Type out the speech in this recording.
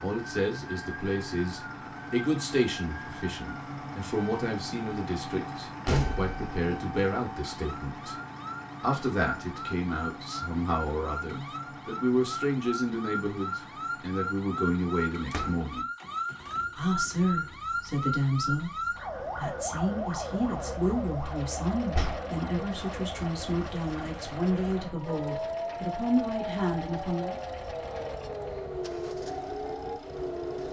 All it says is the place is a good station for fishing, and from what I've seen of the district, quite prepared to bear out this statement. After that, it came out somehow or other that we were strangers in the neighborhood and that we were going away the next morning. "Ah, sir," said the damsel, "that same is he that slew your dear son." Then ever Sir Tristram smote down knights one day to the whole, but upon the right hand and upon the